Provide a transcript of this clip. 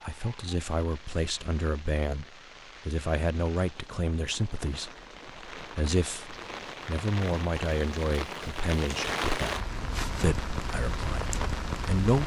I felt as if I were placed under a ban, as if I had no right to claim their sympathies, as if nevermore might I enjoy companionship with them. That, I replied, and no